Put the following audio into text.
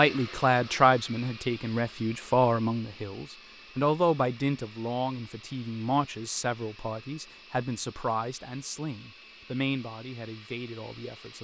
lightly clad tribesmen had taken refuge far among the hills, and although by dint of long and fatiguing marches several parties had been surprised and slain, the main body had evaded all the efforts